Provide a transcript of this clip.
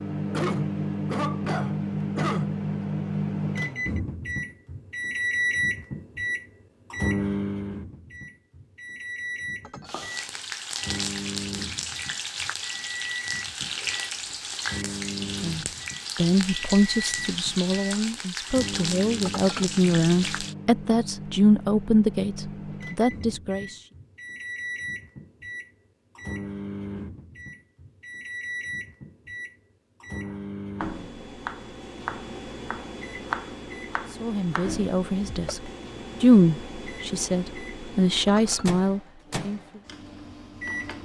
Then he pointed to the smaller one and spoke to Hill without looking around. At that, June opened the gate. That disgrace. Saw him busy over his desk. "June," she said, and a shy smile came